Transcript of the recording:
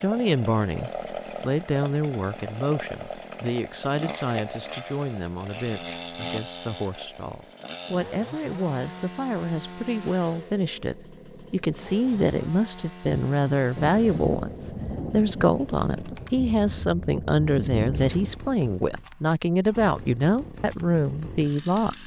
Johnny and Barney laid down their work and motioned the excited scientist to join them on a bench against the horse stall. Whatever it was, the fire has pretty well finished it. You can see that it must have been rather valuable once. There's gold on it. He has something under there that he's playing with, knocking it about, you know. That room be locked.